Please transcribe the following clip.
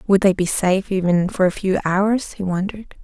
Would they be safe even for a few hours, he wondered.